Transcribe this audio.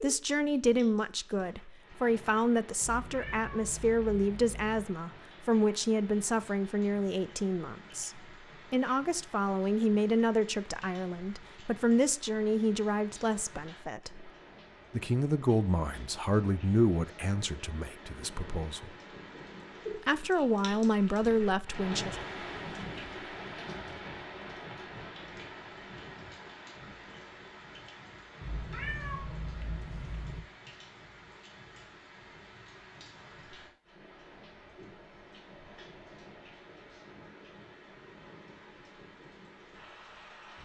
This journey did him much good, for he found that the softer atmosphere relieved his asthma, from which he had been suffering for nearly 18 months. In August following, he made another trip to Ireland, but from this journey he derived less benefit. The king of the gold mines hardly knew what answer to make to this proposal. After a while, my brother left Winchester.